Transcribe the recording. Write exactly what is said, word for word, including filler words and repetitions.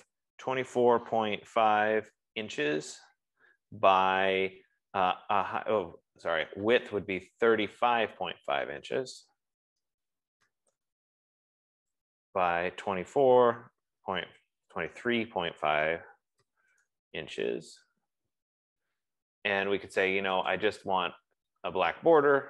twenty-four point five inches by, uh, a high, oh, sorry, width would be thirty-five point five inches by twenty-four point twenty-three point five inches. And we could say, you know, I just want a black border.